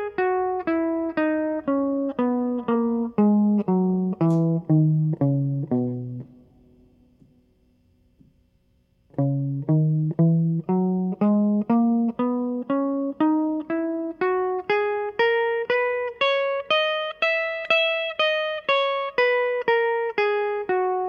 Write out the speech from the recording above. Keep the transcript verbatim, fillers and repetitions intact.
(no speech)